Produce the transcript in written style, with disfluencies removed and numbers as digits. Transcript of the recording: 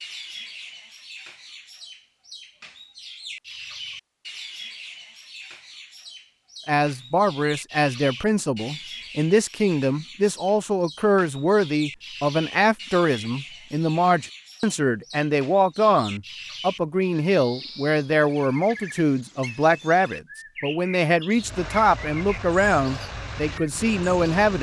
As barbarous as their principle, in this kingdom, this also occurs worthy of an aphorism in the margin. Answered, and they walked on, up a green hill, where there were multitudes of black rabbits. But when they had reached the top and looked around, they could see no inhabitant.